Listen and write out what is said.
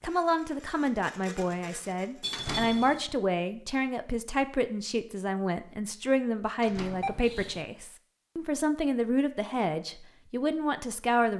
"Come along to the commandant, my boy," I said, and I marched away, tearing up his typewritten sheets as I went, and strewing them behind me like a paper chase. For something in the root of the hedge, you wouldn't want to scour the